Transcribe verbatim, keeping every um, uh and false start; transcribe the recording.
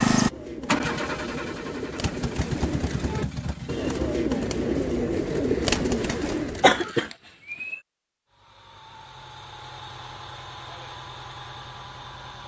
(no speech)